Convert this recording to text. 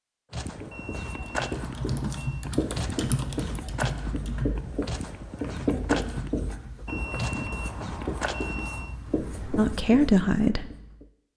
Not care to hide.